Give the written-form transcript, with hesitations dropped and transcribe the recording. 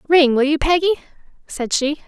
"Ring, will you, Peggy?" said she.